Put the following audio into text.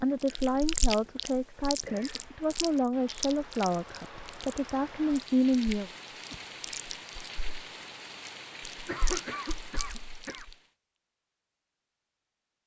Under the flying clouds of her excitement it was no longer a shallow flower cup, but a darkening gleaming mirror.